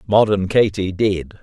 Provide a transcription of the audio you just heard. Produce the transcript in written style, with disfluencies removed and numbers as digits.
Modern Katie did.